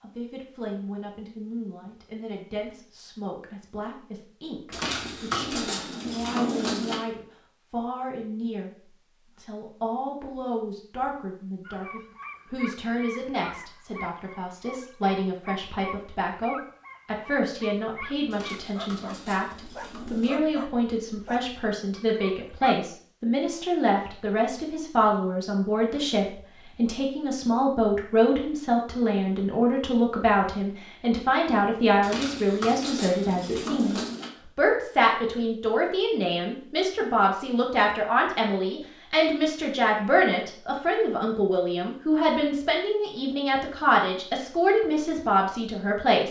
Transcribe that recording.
A vivid flame went up into the moonlight, and then a dense smoke as black as ink, which wider and wider, far and near, till all below was darker than the darkest. "Whose turn is it next?" said Dr. Faustus, lighting a fresh pipe of tobacco. At first he had not paid much attention to the fact, but merely appointed some fresh person to the vacant place. The minister left the rest of his followers on board the ship, and taking a small boat rowed himself to land in order to look about him and to find out if the island was really as deserted as it seemed. Bert sat between Dorothy and Nan, Mr. Bobbsey looked after Aunt Emily, and Mr. Jack Burnett, a friend of Uncle William, who had been spending the evening at the cottage, escorted Mrs. Bobbsey to her place.